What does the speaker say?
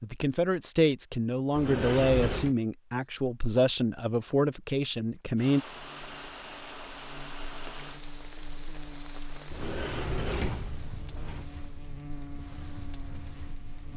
The Confederate States can no longer delay assuming actual possession of a fortification command.